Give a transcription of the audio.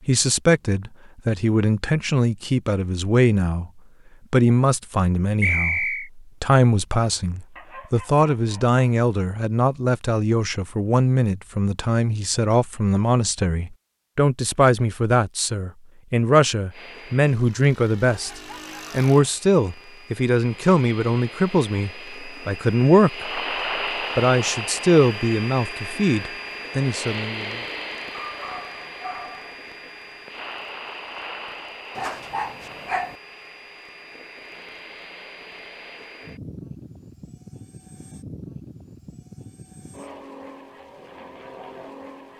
He suspected that he would intentionally keep out of his way now, but he must find him anyhow. Time was passing. The thought of his dying elder had not left Alyosha for 1 minute from the time he set off from the monastery. "Don't despise me for that, sir. In Russia, men who drink are the best. And worse still, if he doesn't kill me but only cripples me, I couldn't work. But I should still be a mouth to feed." Then he suddenly...